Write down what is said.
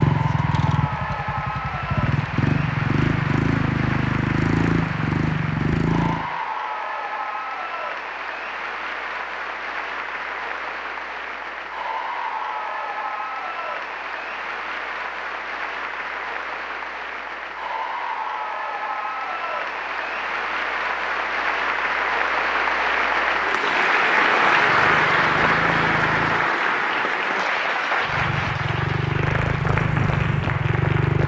(no speech)